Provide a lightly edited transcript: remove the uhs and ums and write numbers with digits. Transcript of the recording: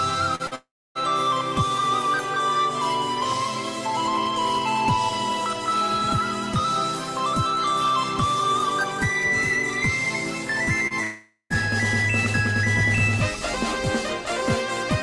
(no speech)